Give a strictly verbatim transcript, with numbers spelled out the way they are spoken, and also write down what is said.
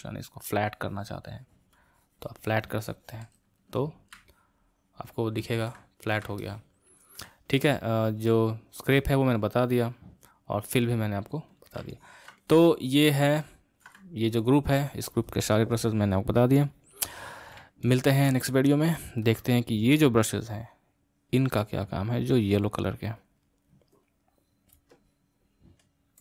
यानी इसको फ्लैट करना चाहते हैं तो आप फ्लैट कर सकते हैं, तो आपको वो दिखेगा फ्लैट हो गया। ठीक है, जो स्क्रैप है वो मैंने बता दिया और फिल भी मैंने आपको बता दिया। तो ये है, ये जो ग्रुप है, इस ग्रुप के सारे ब्रशेस मैंने आपको बता दिए। मिलते हैं नेक्स्ट वीडियो में, देखते हैं कि ये जो ब्रशेस हैं इनका क्या काम है, जो येलो कलर के।